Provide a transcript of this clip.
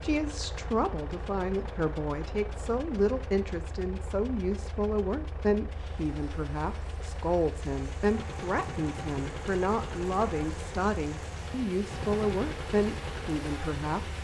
She is troubled to find that her boy takes so little interest in so useful a work, and even perhaps scolds him and threatens him for not loving studying so useful a work, and even perhaps